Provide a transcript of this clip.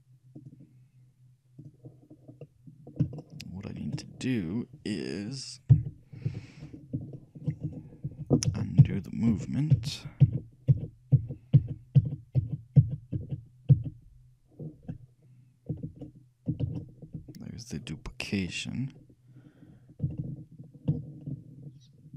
what I need to do is undo the movement. There's the duplication.